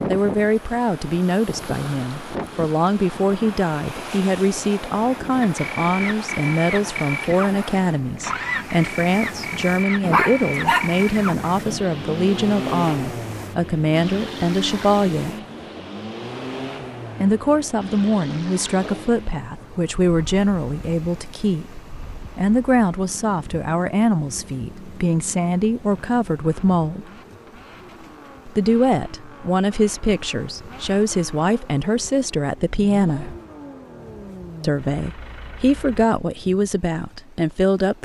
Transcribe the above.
They were very proud to be noticed by him, for long before he died, he had received all kinds of honors and medals from foreign academies, and France, Germany, and Italy made him an officer of the Legion of Honor, a commander, and a chevalier. In the course of the morning, we struck a footpath, which we were generally able to keep, and the ground was soft to our animals' feet, being sandy or covered with mold. The duet, one of his pictures, shows his wife and her sister at the piano. Survey. He forgot what he was about and filled up